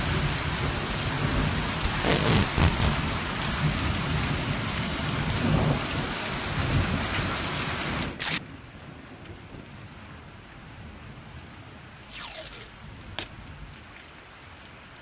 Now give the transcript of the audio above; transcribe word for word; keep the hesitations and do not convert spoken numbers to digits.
(no speech)